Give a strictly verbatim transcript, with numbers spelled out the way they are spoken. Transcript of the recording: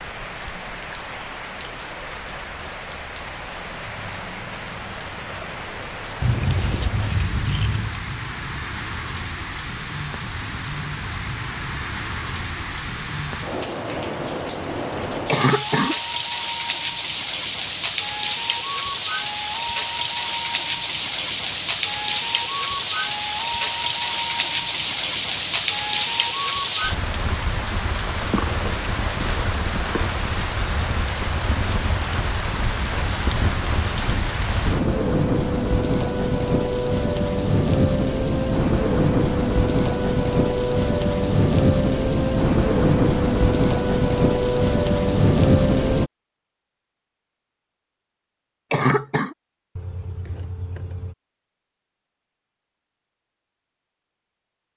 (no speech)